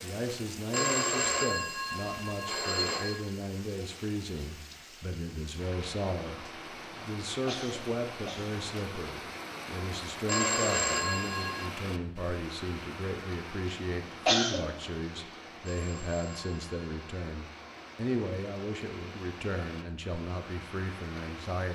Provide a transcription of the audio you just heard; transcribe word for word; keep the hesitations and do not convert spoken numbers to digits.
The ice is nine inches thick, not much for eight or nine days freezing, but it is very solid. The surface wet but very slippery. It is a strange fact that none of the returning parties seem to greatly appreciate the food luxuries they have had since their return. Anyway, I wish it would return and shall not be free from anxiety.